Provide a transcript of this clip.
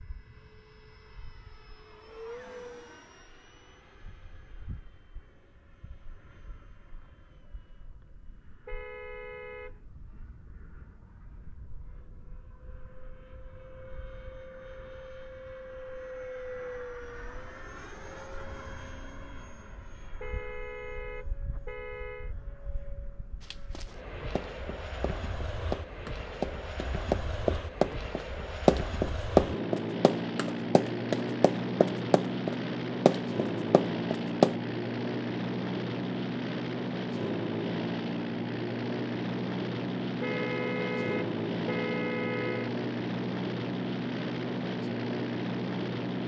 (no speech)